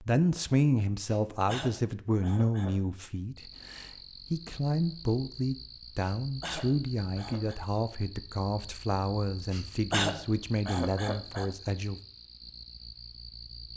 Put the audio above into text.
Then, swinging himself out as if it were no new feat, he climbed boldly down through the ivy that half hid the carved flowers and figures which made a ladder for his agile